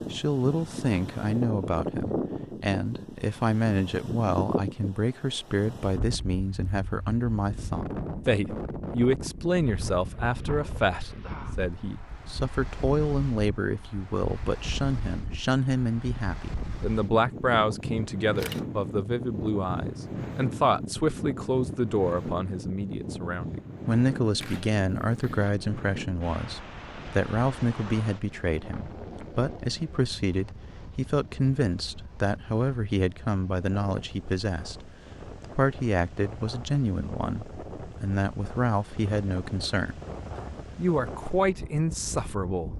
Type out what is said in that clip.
She'll little think I know about him, and, if I manage it well, I can break her spirit by this means and have her under my thumb. Faith, you explain yourself after a fashion, said he. Suffer toil and labor if you will, but shun him and be happy. Then the black brows came together above the vivid blue eyes, and thought swiftly closed the door upon his immediate surroundings. When Nicholas began, Arthur Gride's impression was that Ralph Nickleby had betrayed him, but as he proceeded, he felt convinced that, however he had come by the knowledge he possessed, the part he acted was a genuine one, and that with Ralph he had no concern. You are quite insufferable,